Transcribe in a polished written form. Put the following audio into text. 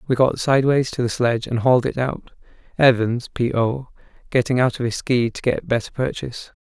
We got sideways to the sledge and hauled it out. Evans, P.O., getting out of his ski to get better purchase.